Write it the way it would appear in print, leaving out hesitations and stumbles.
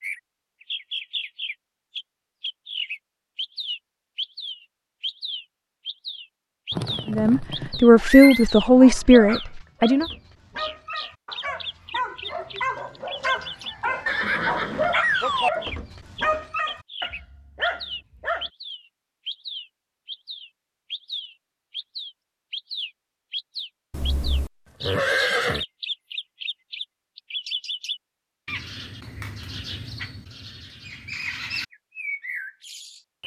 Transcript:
Them, they were filled with the Holy Spirit. I do not.